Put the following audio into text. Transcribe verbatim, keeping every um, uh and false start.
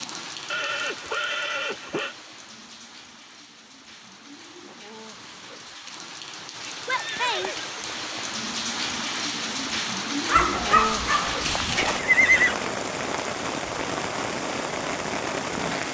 (no speech)